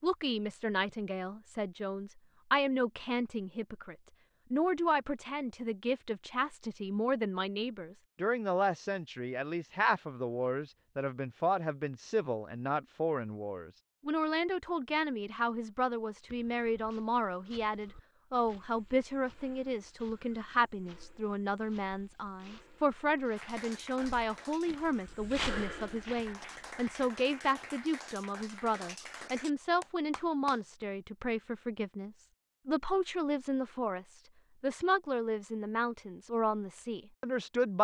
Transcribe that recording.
"Look'ee, Mr. Nightingale," said Jones, "I am no canting hypocrite, nor do I pretend to the gift of chastity more than my neighbours." During the last century, at least half of the wars that have been fought have been civil and not foreign wars. When Orlando told Ganymede how his brother was to be married on the morrow, he added, "Oh, how bitter a thing it is to look into happiness through another man's eyes." For Frederick had been shown by a holy hermit the wickedness of his ways, and so gave back the dukedom of his brother, and himself went into a monastery to pray for forgiveness. The poacher lives in the forest, the smuggler lives in the mountains or on the sea. Understood by